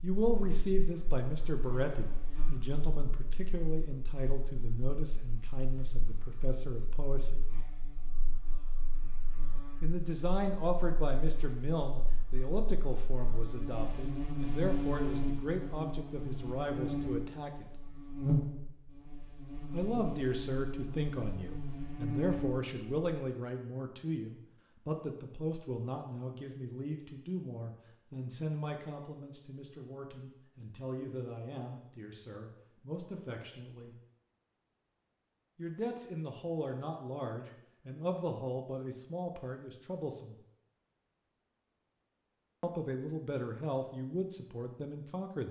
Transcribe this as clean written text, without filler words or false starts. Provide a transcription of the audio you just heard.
You will receive this by Mr. Baretti, a gentleman particularly entitled to the notice and kindness of the Professor of Poesy. In the design offered by Mr. Milne, the elliptical form was adopted, and therefore it was the great object of his rivals to attack it. I love, dear sir, to think on you, and therefore should willingly write more to you, but that the post will not now give me leave to do more than send my compliments to Mr. Warton, and tell you that I am, dear sir, most affectionately. Your debts in the whole are not large, and of the whole but a small part is troublesome. With the help of a little better health you would support them and conquer them.